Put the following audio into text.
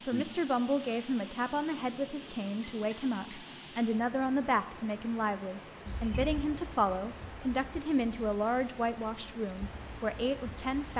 For Mr. Bumble gave him a tap on the head with his cane to wake him up, and another on the back to make him lively, and bidding him to follow, conducted him into a large whitewashed room, where 8 or 10 fat